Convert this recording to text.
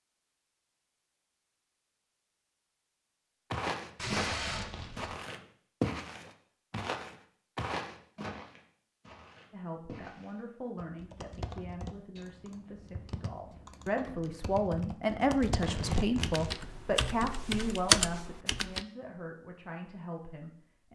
To help that wonderful learning that began with nursing the sick doll. Dreadfully swollen, and every touch was painful, but Cap knew well enough that the hands that hurt were trying to help him,